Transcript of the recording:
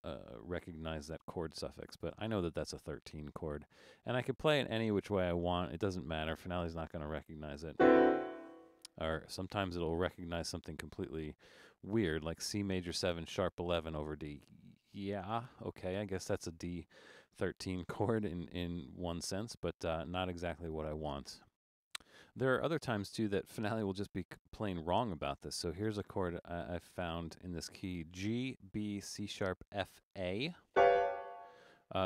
recognize that chord suffix, but I know that that's a 13 chord, and I could play it any which way I want. It doesn't matter. Finale's not going to recognize it. Or sometimes it'll recognize something completely weird, like C major 7 sharp 11 over D. Yeah, okay, I guess that's a D13 chord in one sense, but not exactly what I want. There are other times too that Finale will just be plain wrong about this. So here's a chord I found in this key: G, B, C sharp, F, A.